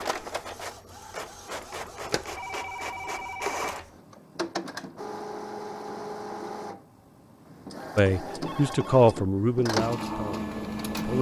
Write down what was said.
Used to call from Ruben Loud's home.